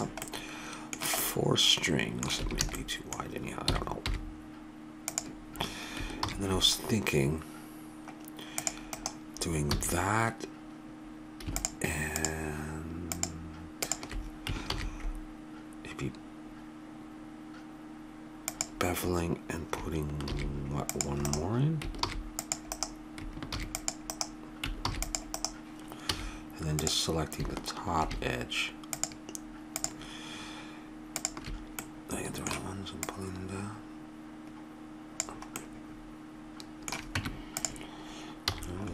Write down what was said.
4 strings. That may be too wide anyhow, I don't know. And then I was thinking doing that and maybe beveling and putting what, one more in, and then just selecting the top edge. Did I get the right ones and pulling them down?